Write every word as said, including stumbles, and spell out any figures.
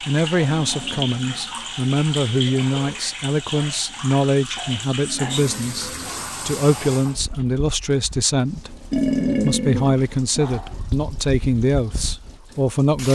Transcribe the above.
In every House of Commons, a member who unites eloquence, knowledge and habits of business to opulence and illustrious descent must be highly considered, not taking the oaths, or for not going